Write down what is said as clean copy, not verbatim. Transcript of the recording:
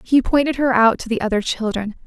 He pointed her out to the other children.